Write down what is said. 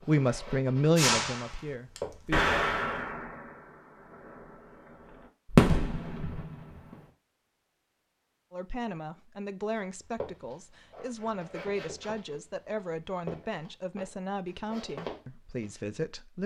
We must bring 1 million of them up here. Panama and the glaring spectacles is one of the greatest judges that ever adorned the bench of Missinaba County. Please visit